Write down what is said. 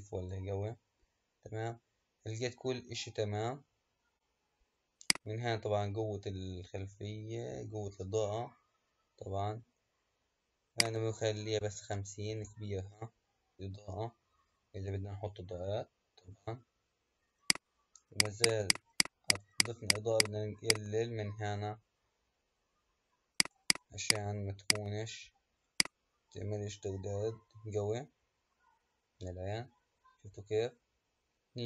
ولا قوي. تمام، لقيت كل اشي تمام. من هنا طبعا قوة الخلفية، قوة الإضاءة طبعا أنا بخليها بس 50 كبيرها الإضاءة إذا بدنا نحط إضاءات طبعا. ومازال ضفنا إضاءة بدنا نقلل من هنا عشان ما تكونش تعملش ترداد قوي للعين. شفتوا كيف؟